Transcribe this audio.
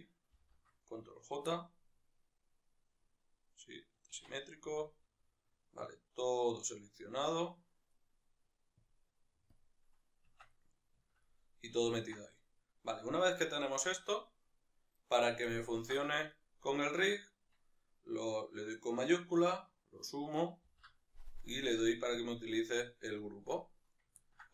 control J, sí, simétrico, vale, todo seleccionado y todo metido ahí. Vale, una vez que tenemos esto, para que me funcione con el rig, le doy con mayúscula, lo sumo y le doy para que me utilice el grupo.